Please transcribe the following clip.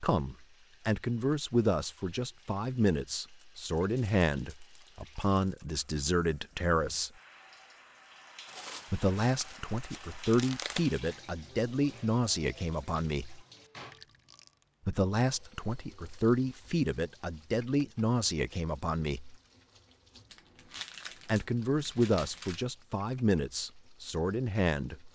Come and converse with us for just 5 minutes, sword in hand, upon this deserted terrace. With the last 20 or 30 feet of it, a deadly nausea came upon me. With the last 20 or 30 feet of it, a deadly nausea came upon me. And converse with us for just 5 minutes, sword in hand,